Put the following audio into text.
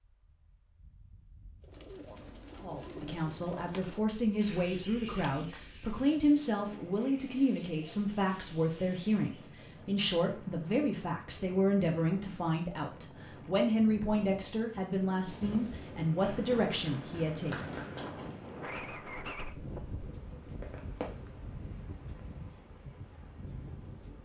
The council, after forcing his way through the crowd, proclaimed himself willing to communicate some facts worth their hearing. In short, the very facts they were endeavoring to find out: when Henry Poindexter had been last seen and what the direction he had taken.